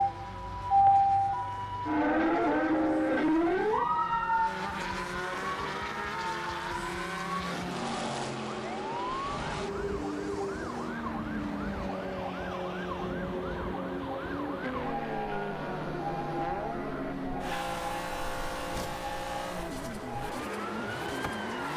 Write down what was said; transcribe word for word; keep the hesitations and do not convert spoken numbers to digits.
(no speech)